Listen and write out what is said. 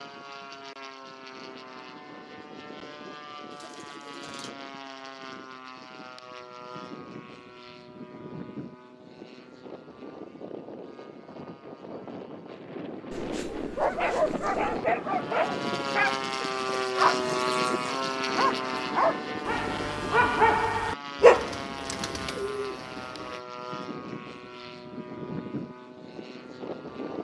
(no speech)